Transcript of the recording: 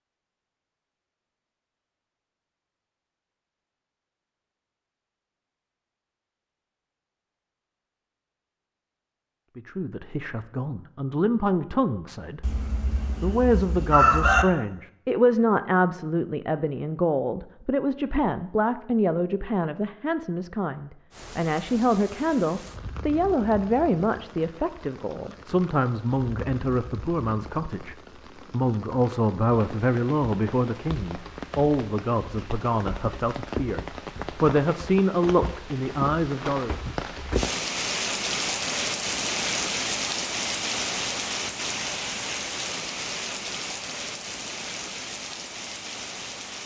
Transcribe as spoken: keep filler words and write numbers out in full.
Be true that Hish hath gone, and Limpang Tung said, "The ways of the gods are strange." It was not absolutely ebony and gold, but it was Japan, black and yellow Japan of the handsomest kind. And as she held her candle, the yellow had very much the effect of gold. Sometimes Mung entereth the poor man's cottage. Mung also boweth very low before the king. All the gods of Pagana have felt a fear, for they have seen a look in the eyes of Dorian.